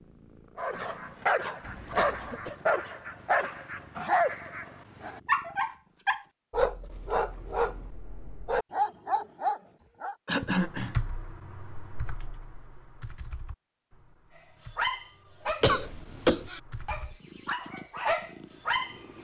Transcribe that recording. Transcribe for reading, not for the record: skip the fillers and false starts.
(no speech)